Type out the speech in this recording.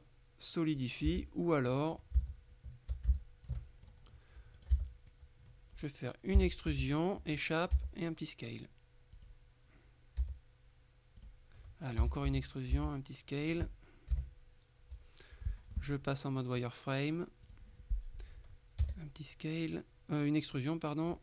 solidifie, ou alors je vais faire une extrusion, échappe et un petit scale. Allez, encore une extrusion, un petit scale. Je passe en mode wireframe. Un petit scale, une extrusion, pardon.